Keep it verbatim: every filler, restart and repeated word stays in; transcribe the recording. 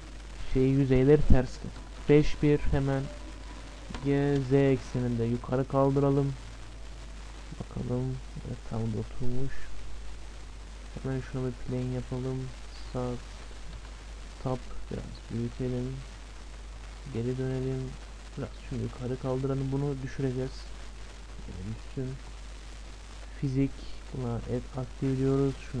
şey yüzeyleri tersti. beş bir hemen G Z ekseninde yukarı kaldıralım. Bakalım. Evet, tam da oturmuş. Hemen şuna bir plane yapalım. Sağ tab biraz büyütelim. Geri dönelim. Biraz şunu yukarı kaldıralım. Bunu düşüreceğiz. Üstün fizik. Buna et aktif diyoruz. Şunu